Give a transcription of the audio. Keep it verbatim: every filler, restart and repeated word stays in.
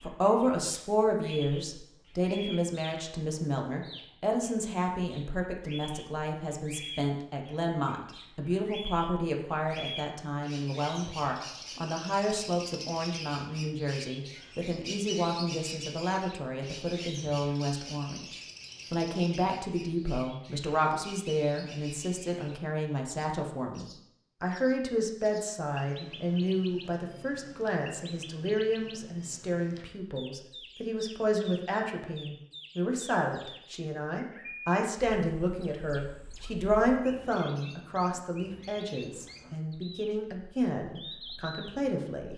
For over a score of years, dating from his marriage to Miss Milner, Edison's happy and perfect domestic life has been spent at Glenmont, a beautiful property acquired at that time in Llewellyn Park on the higher slopes of Orange Mountain, New Jersey, within easy walking distance of the laboratory at the foot of the hill in West Orange. When I came back to the depot, Mister Roberts was there and insisted on carrying my satchel for me. I hurried to his bedside and knew by the first glance at his deliriums and his staring pupils that he was poisoned with atropine. We were silent, she and I, I standing looking at her, she drawing the thumb across the leaf edges and beginning again contemplatively.